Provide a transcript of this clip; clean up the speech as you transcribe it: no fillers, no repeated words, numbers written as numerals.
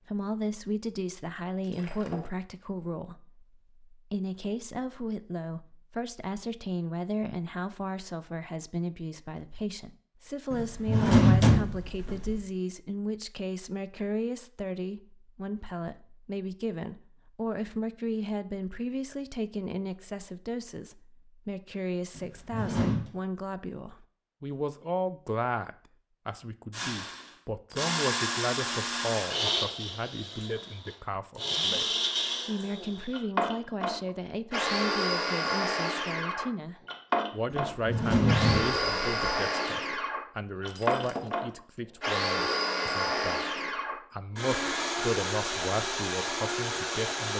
From all this, we deduce the highly important practical rule. In a case of Whitlow, first ascertain whether and how far sulfur has been abused by the patient. Syphilis may likewise complicate the disease, in which case mercurius 30, 1 pellet, may be given, or if mercury had been previously taken in excessive doses, mercurius 6000, 1 globule. We was all glad as we could be, but Tom was the gladdest of all because he had a bullet in the calf of his leg. The American provings likewise show that Apis may be a good Ursus scarlatina. Warden's right hand was raised above the deathbed, and the revolver in it clicked warningly as he died. And most good enough was he was hustling to get under